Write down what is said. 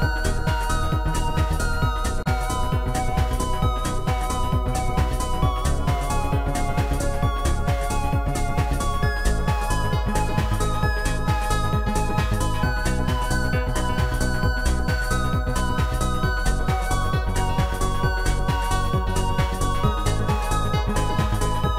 (no speech)